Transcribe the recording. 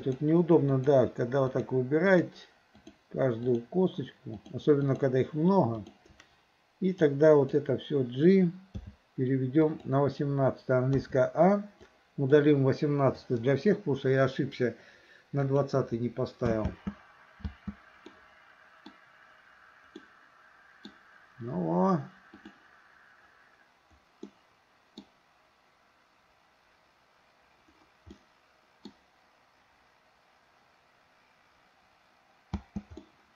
Тут неудобно, да, когда вот так убираете каждую косточку, особенно когда их много. И тогда вот это все G переведем на 18, английское А. Удалим 18 для всех, потому что я ошибся, на 20 не поставил. Ну,